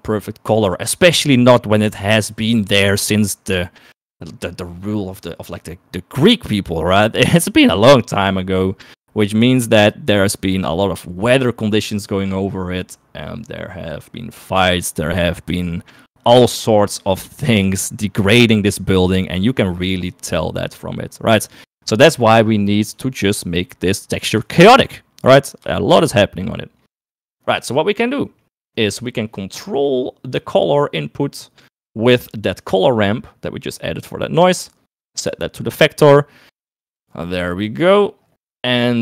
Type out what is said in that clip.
perfect color, especially not when it has been there since the rule of the Greek people, right? It's been a long time ago, which means that there's been a lot of weather conditions going over it, and there have been fights, there have been all sorts of things degrading this building, and you can really tell that from it, right? So that's why we need to just make this texture chaotic, right? A lot is happening on it. Right, so what we can do is we can control the color input with that color ramp that we just added for that noise. Set that to the vector. There we go. And